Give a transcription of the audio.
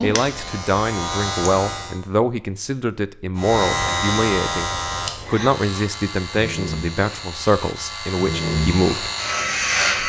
He liked to dine and drink well, and though he considered it immoral and humiliating, could not resist the temptations of the bachelor circles in which he moved.